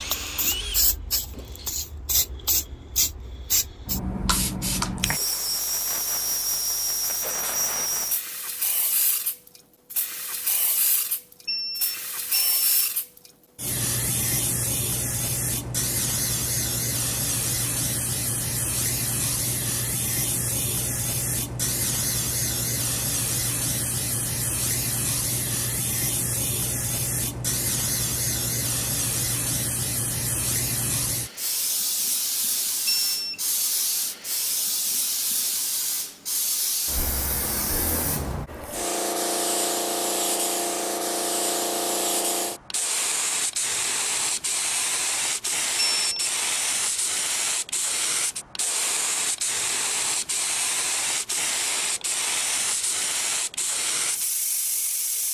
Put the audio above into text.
(no speech)